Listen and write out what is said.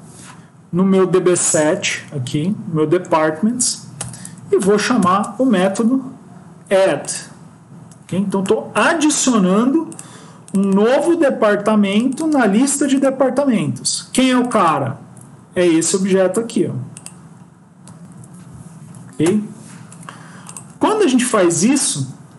no meu db7, aqui, no meu departments, e vou chamar o método add. Okay? Então, estou adicionando um novo departamento na lista de departamentos. Quem é o cara? É esse objeto aqui. Ó. Okay? Quando a gente faz isso,